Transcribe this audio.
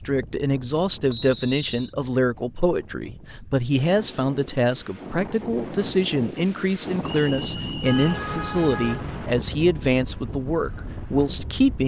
strict and exhaustive definition of lyrical poetry, but he has found the task of practical decision increase in clearness and in facility as he advanced with the work, whilst keeping